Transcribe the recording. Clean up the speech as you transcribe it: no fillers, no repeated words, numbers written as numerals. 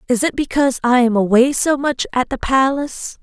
Is it because I am away so much at the palace?